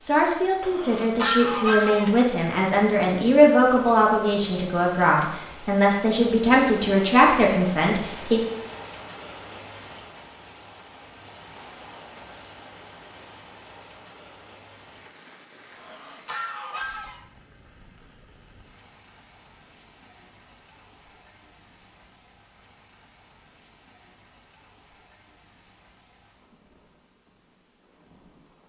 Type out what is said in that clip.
Sarsfield considered the troops who remained with him as under an irrevocable obligation to go abroad, and lest they should be tempted to retract their consent, he